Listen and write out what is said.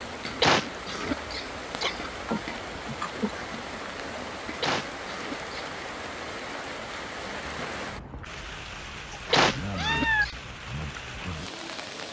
(no speech)